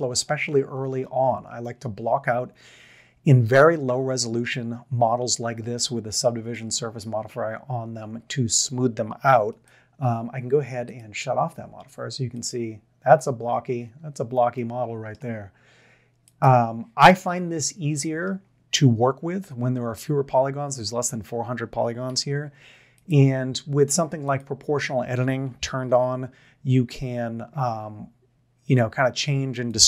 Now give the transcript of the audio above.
workflow, especially early on. I like to block out in very low resolution models like this with a subdivision surface modifier on them to smooth them out. I can go ahead and shut off that modifier. So you can see that's a blocky model right there. I find this easier to work with when there are fewer polygons. There's less than 400 polygons here. And with something like proportional editing turned on, you can, kind of change and